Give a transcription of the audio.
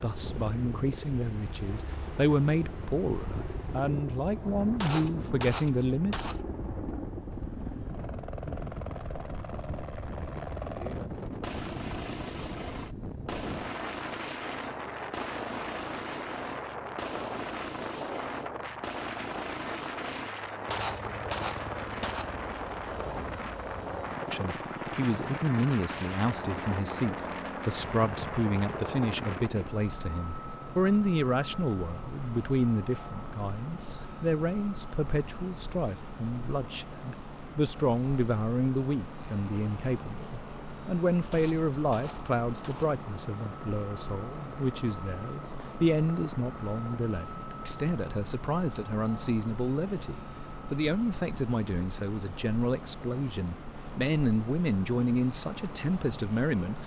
Thus, by increasing their riches, they were made poorer, and like one who, forgetting the limits he was ignominiously ousted from his seat, the Scrubs proving at the finish a bitter place to him. For in the irrational world, between the different kinds, there reigns perpetual strife and bloodshed, the strong devouring the weak and the incapable. And when failure of life clouds the brightness of that lower soul which is theirs, the end is not long delayed. I stared at her, surprised at her unseasonable levity, but the only effect of my doing so was a general explosion. Men and women joining in such a tempest of merriment